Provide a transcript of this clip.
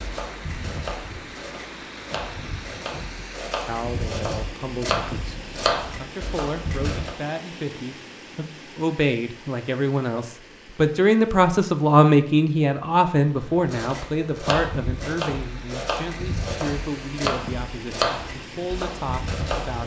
How they all tumbled to pieces. Dr. Fuller, rosy, fat, and 50, obeyed like everyone else. But during the process of lawmaking, he had often, before now, played the part of an urbane and gently satirical leader of the opposition, who pulled the talk about